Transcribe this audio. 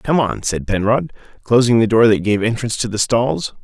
"Come on," said Penrod, closing the door that gave entrance to the stalls.